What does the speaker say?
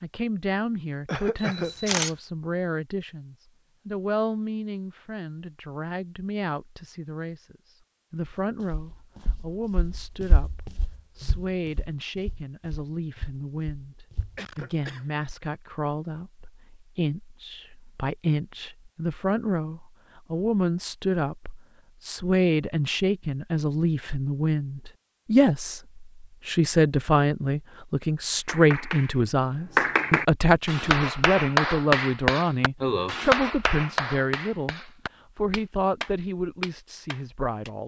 I came down here to attend a sale of some rare editions, and a well meaning friend dragged me out to see the races. In the front row a woman stood up, swayed and shaken as a leaf in the wind. Again Mascot crawled up, inch by inch. In the front row a woman stood up, swayed and shaken as a leaf in the wind. "Yes," she said defiantly, looking straight into his eyes. Attaching to his wedding with the lovely Dorani troubled the prince very little, for he thought that he would at least see his bride all